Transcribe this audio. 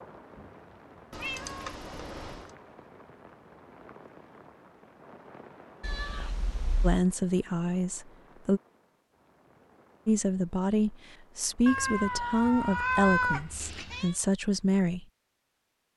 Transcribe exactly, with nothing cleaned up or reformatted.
Glance of the eyes, the gaze of the body, speaks with a tongue of eloquence, and such was Mary.